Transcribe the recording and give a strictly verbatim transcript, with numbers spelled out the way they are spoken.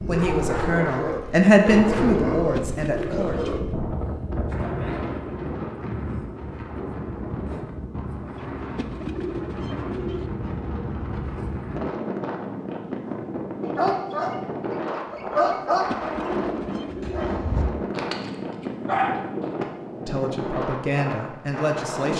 when he was a colonel and had been through the wars and at court. Intelligent propaganda and legislation